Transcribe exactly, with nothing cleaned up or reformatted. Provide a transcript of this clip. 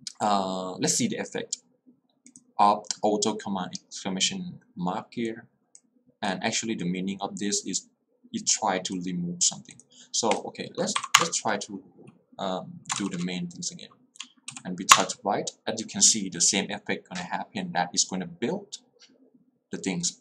Uh, let's see the effect of auto command exclamation mark here. And actually the meaning of this is it try to remove something. So okay, let's let's try to um, do the main things again. And we touch right, as you can see the same effect gonna happen, that is gonna build the things